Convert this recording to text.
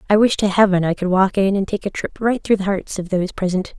I wish to heaven I could walk in and take a trip right through the hearts of those present.